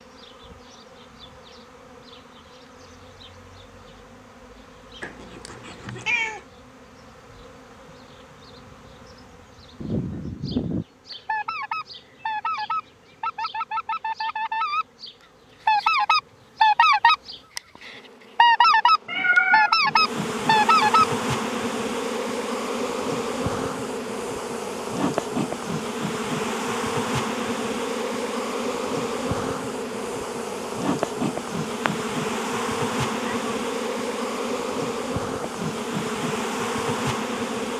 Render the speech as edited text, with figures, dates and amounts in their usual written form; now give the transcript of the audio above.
(no speech)